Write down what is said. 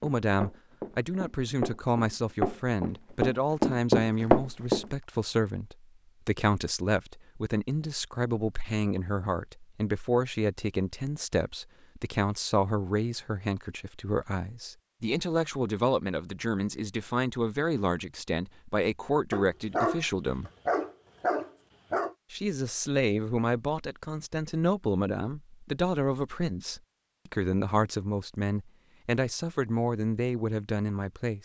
"Oh, madame, I do not presume to call myself your friend, but at all times I am your most respectful servant." The Countess left with an indescribable pang in her heart, and before she had taken 10 steps the Count saw her raise her handkerchief to her eyes. The intellectual development of the Germans is defined to a very large extent by a court-directed officialdom. "She is a slave whom I bought at Constantinople, madame, the daughter of a prince, weaker than the hearts of most men, and I suffered more than they would have done in my place.